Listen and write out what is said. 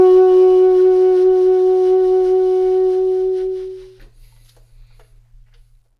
(no speech)